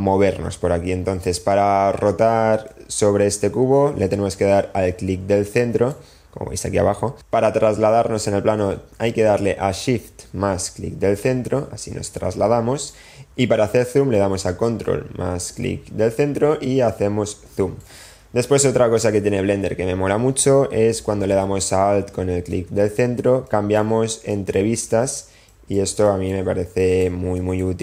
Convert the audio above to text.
movernos por aquí. Entonces, para rotar sobre este cubo le tenemos que dar al clic del centro, como veis aquí abajo. Para trasladarnos en el plano hay que darle a Shift más clic del centro, así nos trasladamos. Y para hacer zoom le damos a Control más clic del centro y hacemos zoom. Después otra cosa que tiene Blender que me mola mucho es cuando le damos a Alt con el clic del centro, cambiamos entre vistas y esto a mí me parece muy útil.